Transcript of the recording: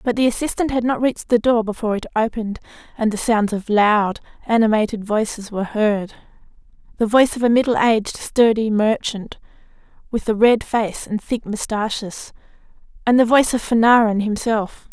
But the assistant had not reached the door before it opened, and the sounds of loud, animated voices were heard. The voice of a middle-aged, sturdy merchant, with a red face and thick moustaches, and the voice of Fanarin himself.